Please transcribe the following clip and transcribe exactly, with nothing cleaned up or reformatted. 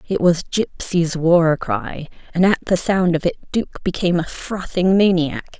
It was Gypsy's war cry, and at the sound of it Duke became a frothing maniac.